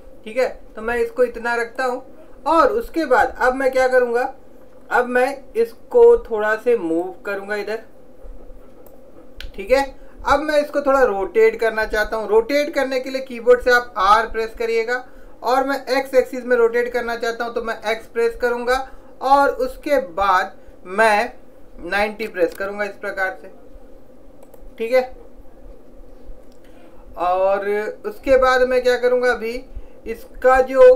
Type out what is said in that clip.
ठीक है, तो मैं इसको इतना रखता हूँ। और उसके बाद अब मैं क्या करूँगा, अब मैं इसको थोड़ा से मूव करूँगा इधर, ठीक है। अब मैं इसको थोड़ा रोटेट करना चाहता हूँ। रोटेट करने के लिए कीबोर्ड से आप R प्रेस करिएगा, और मैं X एक्सिस में रोटेट करना चाहता हूँ तो मैं X प्रेस करूँगा, और उसके बाद मैं 90 प्रेस करूँगा इस प्रकार से, ठीक है। और उसके बाद मैं क्या करूँगा, अभी इसका जो